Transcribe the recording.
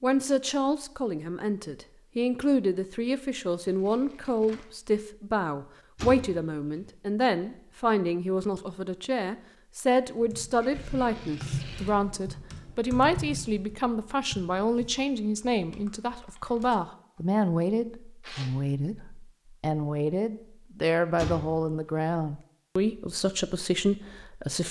When Sir Charles Collingham entered, he included the three officials in one cold, stiff bow, waited a moment, and then, finding he was not offered a chair, said with studied politeness, "Granted, but he might easily become the fashion by only changing his name into that of Colbert." The man waited, and waited, and waited, there by the hole in the ground. We of such a position, as if